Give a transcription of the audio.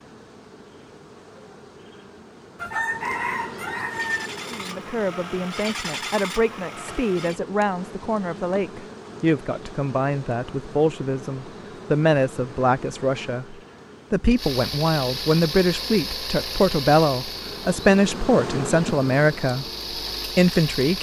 The curve of the embankment at a breakneck speed as it rounds the corner of the lake. You've got to combine that with Bolshevism, the menace of blackest Russia. The people went wild when the British fleet took Portobello, a Spanish port in Central America. Infantry